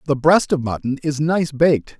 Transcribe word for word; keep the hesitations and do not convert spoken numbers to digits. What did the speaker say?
The breast of mutton is nice baked.